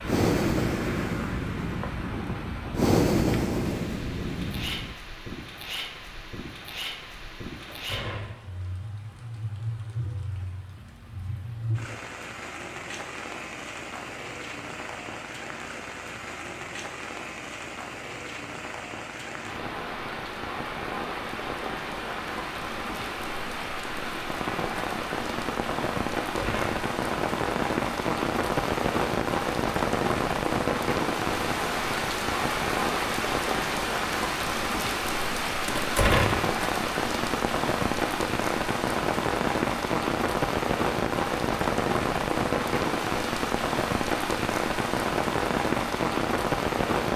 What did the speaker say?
(no speech)